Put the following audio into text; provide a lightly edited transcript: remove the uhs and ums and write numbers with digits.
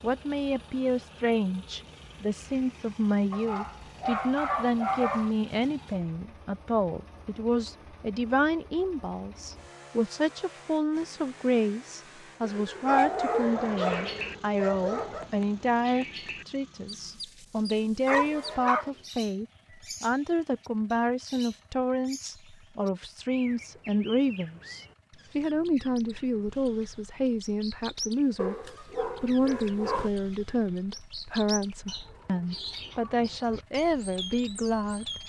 What may appear strange, the sins of my youth did not then give me any pain at all. It was a divine impulse, with such a fullness of grace as was hard to contain. I wrote an entire treatise on the interior path of faith under the comparison of torrents or of streams and rivers. She had only time to feel that all this was hazy and perhaps illusory, but one thing was clear and determined, her answer. But I shall ever be glad